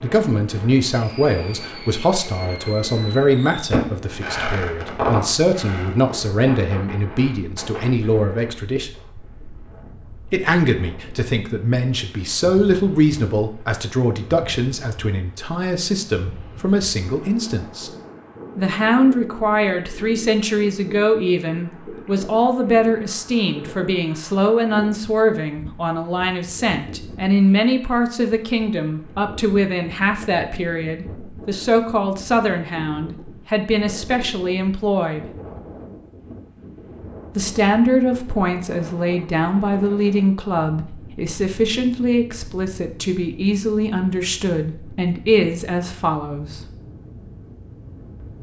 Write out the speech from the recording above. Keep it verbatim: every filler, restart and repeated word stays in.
The government of New South Wales was hostile to us on the very matter of the fixed period, and certainly would not surrender him in obedience to any law of extradition. It angered me to think that men should be so little reasonable as to draw deductions as to an entire system from a single instance. The hound required three centuries ago even was all the better esteemed for being slow and unswerving on a line of scent, and in many parts of the kingdom, up to within half that period, the so-called southern hound had been especially employed. The standard of points as laid down by the leading club is sufficiently explicit to be easily understood, and is as follows.